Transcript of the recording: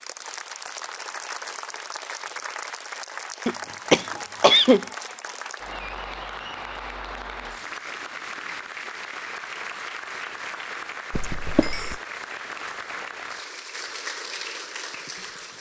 (no speech)